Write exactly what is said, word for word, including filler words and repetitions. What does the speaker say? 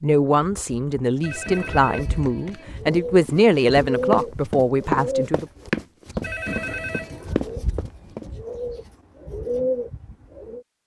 No one seemed in the least inclined to move, and it was nearly eleven o'clock before we passed into the...